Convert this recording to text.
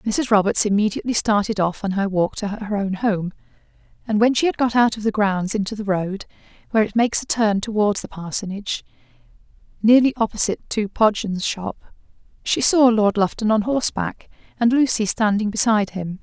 Mrs. Roberts immediately started off on her walk to her own home, and when she had got out of the grounds into the road, where it makes a turn towards the parsonage, nearly opposite to Podgens' shop, she saw Lord Lufton on horseback, and Lucy standing beside him.